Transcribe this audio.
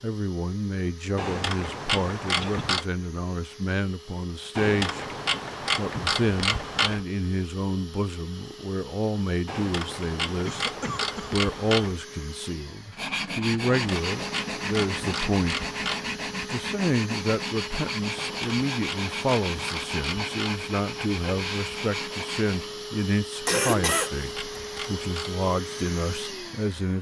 Everyone may juggle his part and represent an honest man upon the stage, but within and in his own bosom, where all may do as they list, where all is concealed. To be regular, there's the point. The saying that repentance immediately follows the sin seems not to have respect to sin in its high estate, which is lodged in us as in